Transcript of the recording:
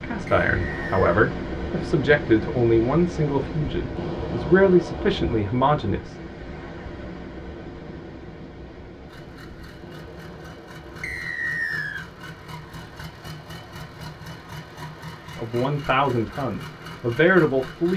Cast iron, however, if subjected to only one single fusion, is rarely sufficiently homogeneous. Of 1,000 tons, a veritable fleet